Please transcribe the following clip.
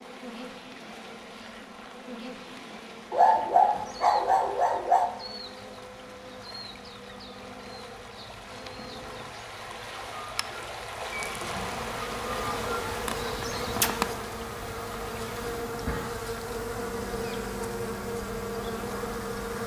(no speech)